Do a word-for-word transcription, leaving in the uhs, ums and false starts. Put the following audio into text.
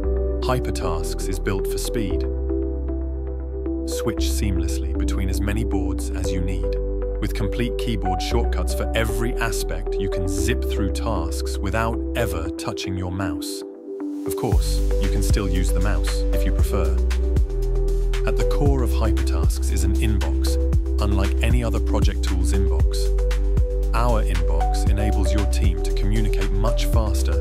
Hypertasks is built for speed. Switch seamlessly between as many boards as you need. With complete keyboard shortcuts for every aspect, you can zip through tasks without ever touching your mouse. Of course, you can still use the mouse if you prefer. At the core of Hypertasks is an inbox, unlike any other project tool's inbox. Our inbox enables your team to communicate much faster